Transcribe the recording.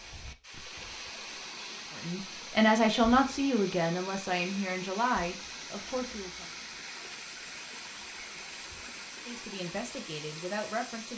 And as I shall not see you again unless I am here in July, of course we will come. Case to be investigated without reference to